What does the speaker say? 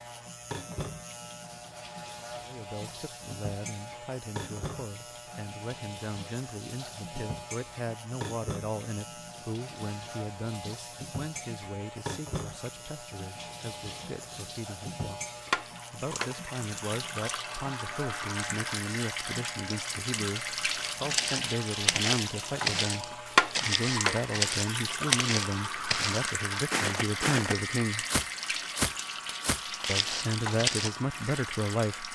Mirabel took the lad and tied him to a cord, and let him down gently into the pit, for it had no water at all in it, who, when he had done this, went his way to seek for such pasturage as was fit for feeding his flock. About this time it was that, upon the Philistines making a new expedition against the Hebrews, Saul sent David with an army to fight with them. And gaining battle with them, he slew many of them, and after his victory he returned to the king. And that it is much better to a life